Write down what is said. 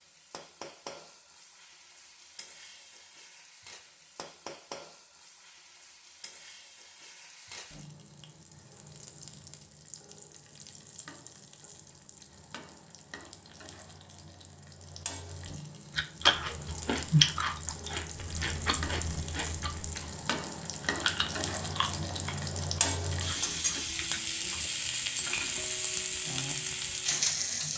(no speech)